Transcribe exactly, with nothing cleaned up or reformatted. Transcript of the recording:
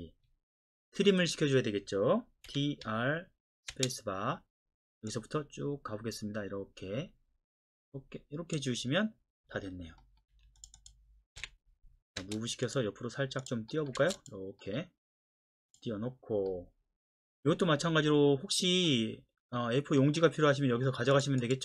트림을 시켜줘야 되겠죠. tr 스페이스바 여기서부터 쭉 가보겠습니다. 이렇게 이렇게 이렇게 해주시면 다 됐네요. 자, 무브 시켜서 옆으로 살짝 좀 띄워볼까요? 이렇게 띄워놓고, 이것도 마찬가지로 혹시 어, 에이 포 용지가 필요하시면 여기서 가져가시면 되겠죠.